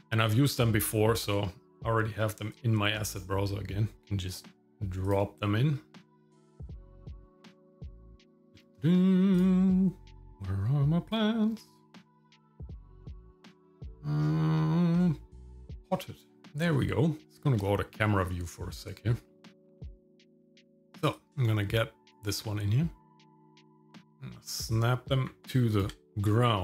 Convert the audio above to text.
And I've used them before, so I already have them in my asset browser again. You can just drop them in. Where are my plants? Potted. There we go. It's gonna go out of camera view for a sec here. So I'm gonna get this one in here. Snap them to the ground.